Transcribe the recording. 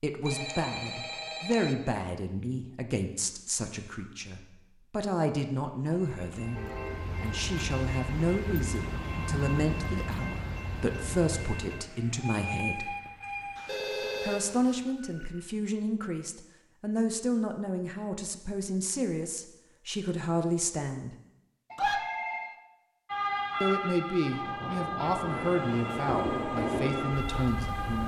It was bad, very bad in me against such a creature. But I did not know her then, and she shall have no reason to lament the hour that first put it into my head. Her astonishment and confusion increased, and though still not knowing how to suppose him serious, she could hardly stand. Though it may be, you have often heard me avow my faith in the tones of whom